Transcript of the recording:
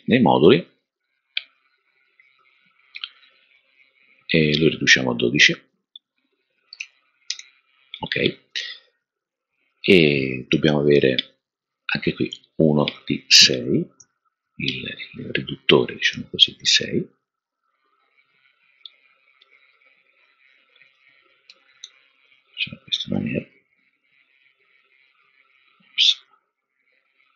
nei moduli e lo riduciamo a 12. Ok, e dobbiamo avere anche qui uno di 6, il riduttore, diciamo così, di 6. Facciamo in questa maniera.